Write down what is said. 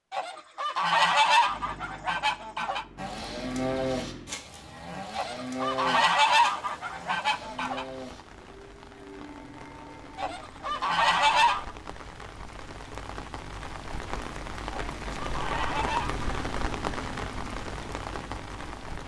(no speech)